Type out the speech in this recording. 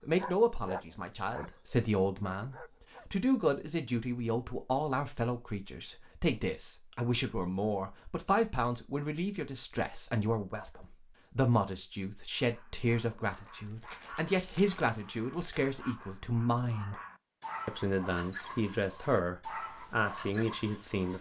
'Make no apologies, my child,' said the old man. 'To do good is a duty we owe to all our fellow creatures. Take this, I wish it were more, but £5 will relieve your distress, and you are welcome.' The modest youth shed tears of gratitude, and yet his gratitude was scarce equal to mine. In advance he addressed her, asking if she had seen the